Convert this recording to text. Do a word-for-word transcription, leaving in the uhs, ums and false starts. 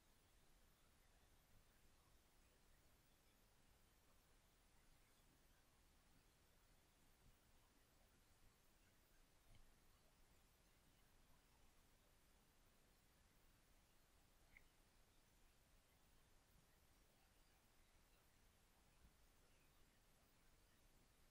(no speech)